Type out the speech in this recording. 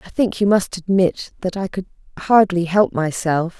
I think you must admit that I could hardly help myself.